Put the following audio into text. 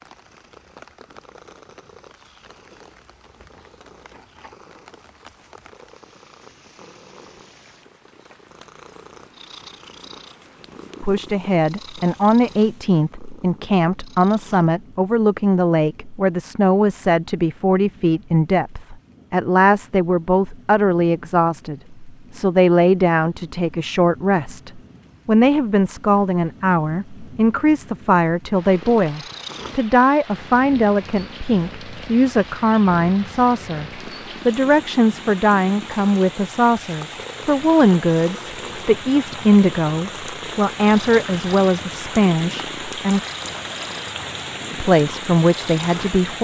Pushed ahead, and on the 18th encamped on the summit overlooking the lake, where the snow was said to be 40 feet in depth. At last they were both utterly exhausted, so they lay down to take a short rest. When they have been scalding an hour, increase the fire till they boil. To dye a fine delicate pink, use a carmine saucer. The directions for dyeing come with the saucer. For woolen goods, the East Indigo will answer as well as the Spanish and place from which they had to be